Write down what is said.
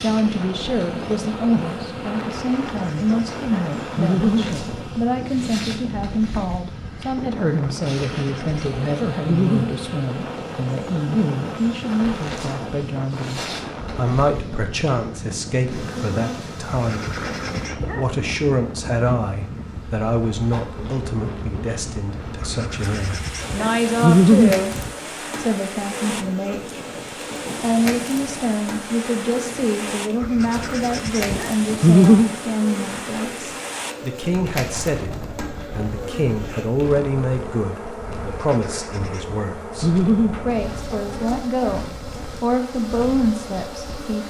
Down to be sure was the oldest, but at the same time the most ignorant, but I consented to have him called. Some had heard him say that he resented never having learned to swim, and that he knew he should leave himself by John Dee. I might perchance escape for that time. What assurance had I that I was not ultimately destined to such an end? "Nice off too," said the captain to the mate. Only from the stern, you could just see the little hermaphrodite brig under sail standing like lights. The king had said it, and the king had already made good the promise in his words. "Brace, or it won't go, or if the bowline slips, keep